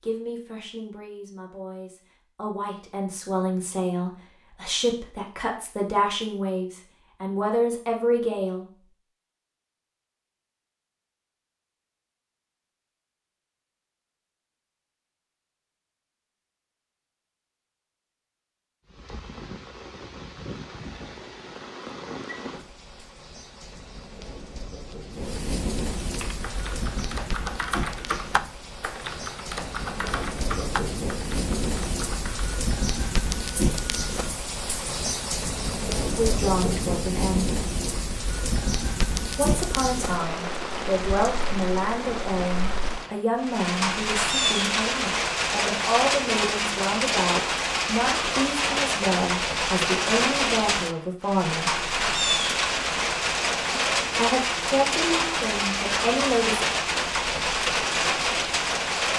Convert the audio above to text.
Give me freshening breeze, my boys, a white and swelling sail, a ship that cuts the dashing waves and weathers every gale. Drawn towards an end. Once upon a time, there dwelt in the land of Erin a young man who was seeking a wife, and of all the maidens round about, none pleased him as well as the only daughter of the farmer. I have carefully refrained from any notice